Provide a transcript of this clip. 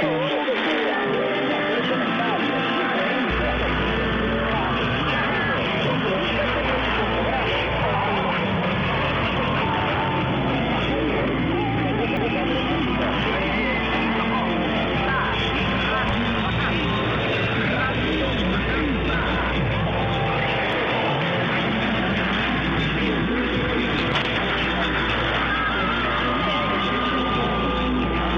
(no speech)